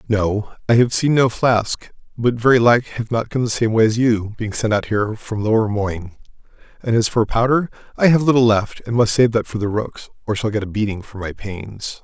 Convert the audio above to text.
No, I have seen no flask, but very like have not come the same way as you, being sent out here from Lower Moyne. And as for powder, I have little left, and must save that for the rooks, or shall get a beating for my pains.